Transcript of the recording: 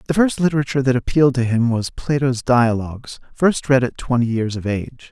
The first literature that appealed to him was Plato's Dialogues, first read at 20 years of age.